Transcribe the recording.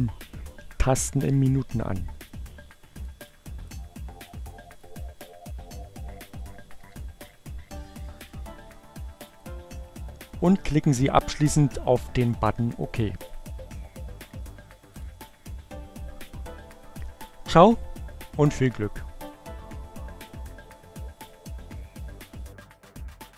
Tasten in Minuten an. Und klicken Sie abschließend auf den Button OK. Ciao und viel Glück!